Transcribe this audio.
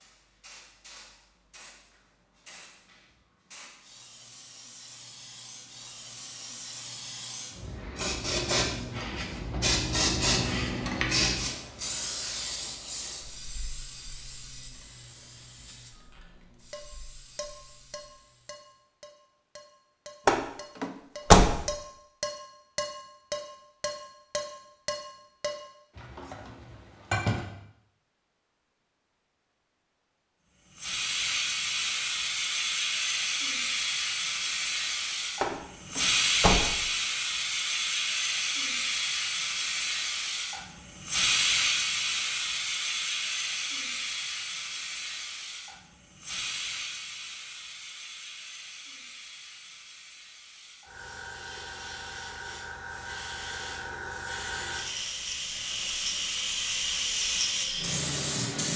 (no speech)